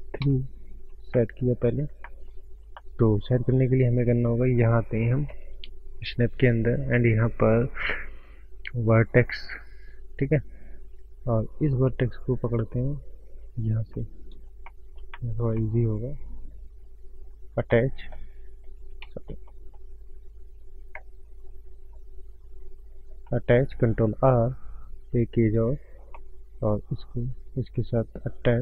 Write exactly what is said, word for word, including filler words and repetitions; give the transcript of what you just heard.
Three set किया पहले। तो सेट करने के लिए हमें करना होगा, यहाँ आते हैं हम स्नैप के अंदर एंड यहाँ पर वर्टेक्स, ठीक है, और इस वर्टेक्स को पकड़ते हैं यहाँ से, थोड़ा इजी होगा, अटैच, अटैच कंट्रोल आर, एक एज और और इसको इसके साथ अटैच